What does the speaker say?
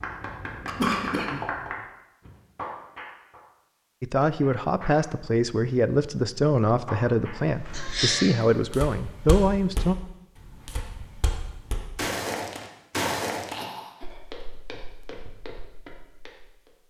He thought he would hop past the place where he had lifted the stone off the head of the plant to see how it was growing. Though I am strong.